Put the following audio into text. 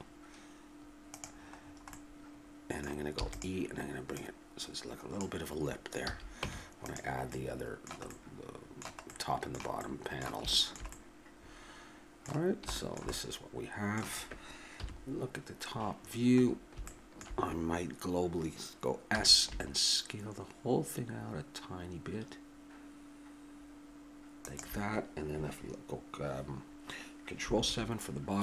And I'm going to go E, and I'm going to bring it so it's like a little bit of a lip there when I add the top and the bottom panels. Alright, so this is what we have. Look at the top view. I might globally go S and scale the whole thing out a tiny bit. Like that. And then if you go Control 7 for the bottom.